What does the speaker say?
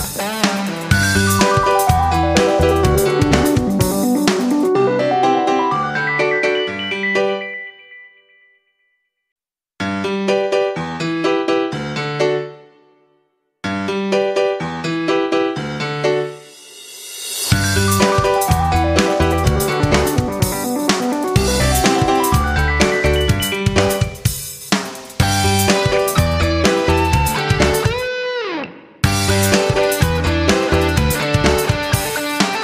(no speech)